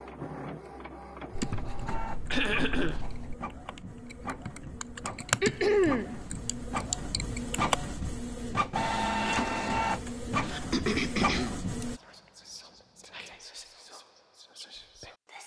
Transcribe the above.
(no speech)